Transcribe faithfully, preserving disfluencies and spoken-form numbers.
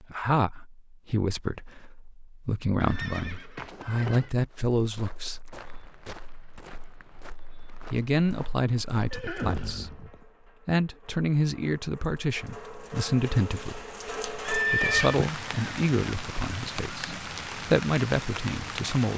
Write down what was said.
"Aha!" he whispered, looking round to Barney. "I like that fellow's looks." He again applied his eye to the platts, and, turning his ear to the partition, listened attentively, with a subtle and eager look upon his face that might have appertained to some old